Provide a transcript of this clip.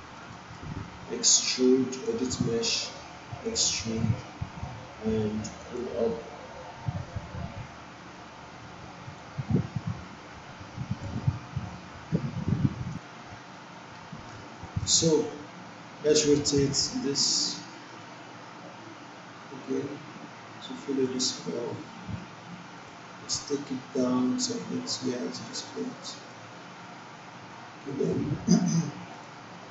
extrude, edit mesh, extrude, and pull up. So let's rotate this again to follow this curve. Let's take it down some bit here to this point. Okay, then